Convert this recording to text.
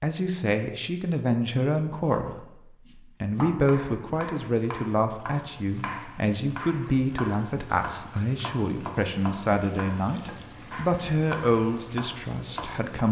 As you say, she can avenge her own quarrel. And we both were quite as ready to laugh at you as you could be to laugh at us, I assure you, precious Saturday night. But her old distrust had come